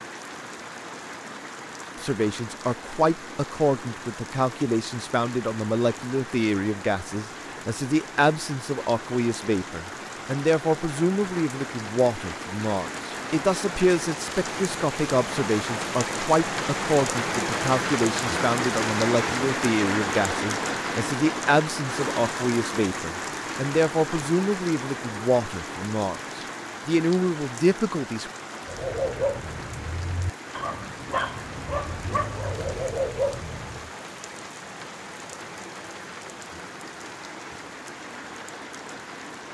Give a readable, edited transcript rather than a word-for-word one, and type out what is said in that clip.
Observations are quite accordant with the calculations founded on the molecular theory of gases as to the absence of aqueous vapor, and therefore presumably of liquid water from Mars. It thus appears that spectroscopic observations are quite accordant with the calculations founded on the molecular theory of gases as to the absence of aqueous vapor, and therefore presumably of liquid water from Mars. The innumerable difficulties